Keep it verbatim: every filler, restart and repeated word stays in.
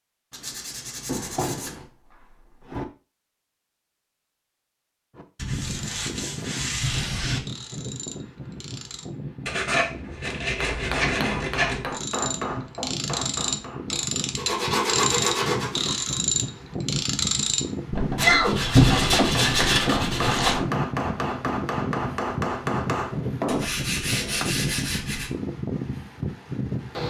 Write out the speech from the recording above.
No!